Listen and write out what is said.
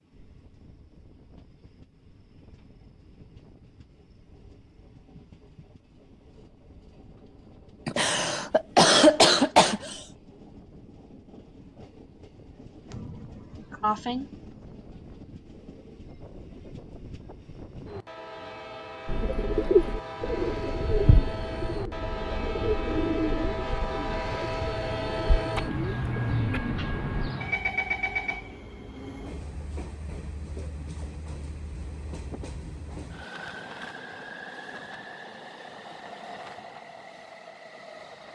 Coughing.